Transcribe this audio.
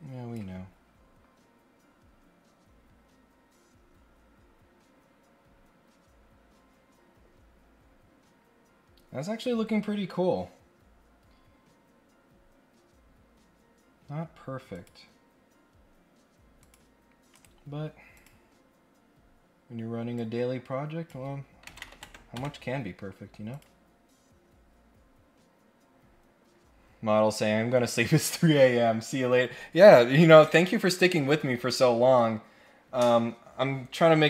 Yeah, we know. That's actually looking pretty cool. Not perfect. But when you're running a daily project, well, how much can be perfect, you know? Model saying, I'm going to sleep, it's 3 a.m. See you later. Yeah, you know, thank you for sticking with me for so long. I'm trying to make